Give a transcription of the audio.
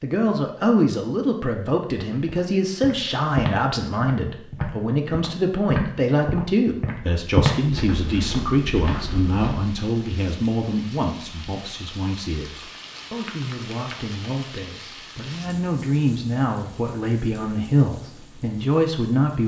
The girls are always a little provoked at him because he is so shy and absent-minded, but when it comes to the point they like him too. There's Joskins, he was a decent creature once, and now I'm told he has more than once boxed his wife's ears. Suppose he had walked in the old days, but he had no dreams now of what lay beyond the hills, and Joyce would not be